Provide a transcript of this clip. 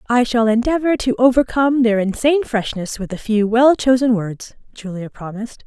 I shall endeavor to overcome their insane freshness with a few well-chosen words, Julia promised.